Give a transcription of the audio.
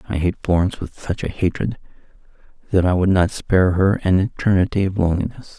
I hate Florence with such a hatred that I would not spare her an eternity of loneliness.